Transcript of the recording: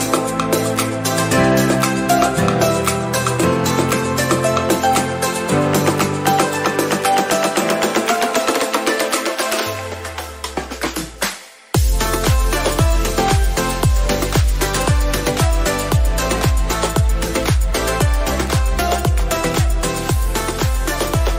(no speech)